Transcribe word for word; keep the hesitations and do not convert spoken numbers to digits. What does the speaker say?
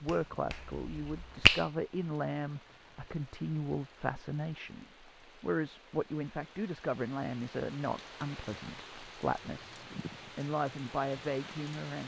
were classical, you would discover in Lamb a continual fascination, whereas what you in fact do discover in Lamb is a not unpleasant flatness, enlivened by a vague humour and